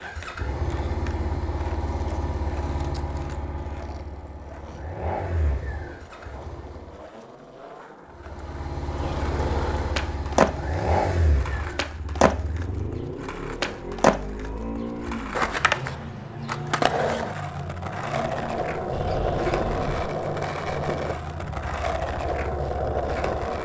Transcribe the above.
(no speech)